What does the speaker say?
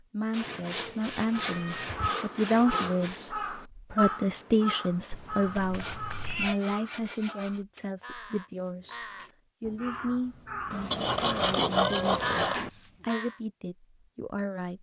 Manfred, not Anthony, but without words, protestations, or vows, my life has entwined itself with yours. You leave me, and just I repeat it, you are right.